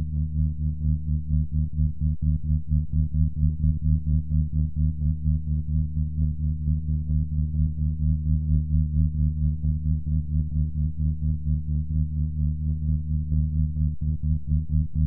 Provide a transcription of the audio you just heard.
(no speech)